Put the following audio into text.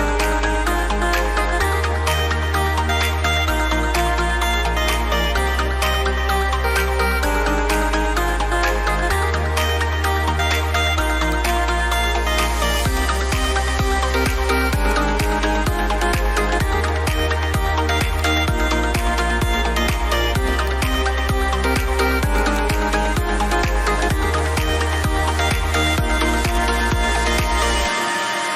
(no speech)